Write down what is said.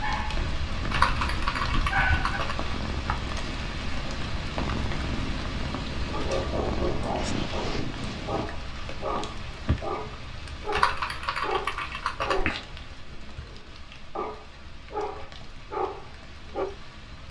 (no speech)